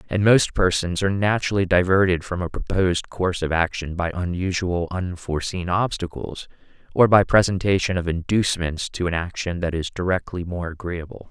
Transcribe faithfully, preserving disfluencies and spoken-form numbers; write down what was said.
and most persons are naturally diverted from a proposed course of action by unusual, unforeseen obstacles, or by presentation of inducements to an action that is directly more agreeable.